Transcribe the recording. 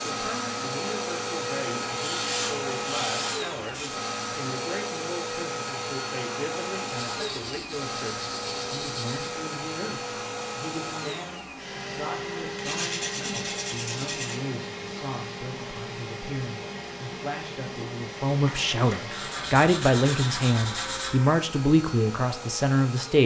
Foam of shouting. Guided by Lincoln's hand, he marched obliquely across the center of the stage.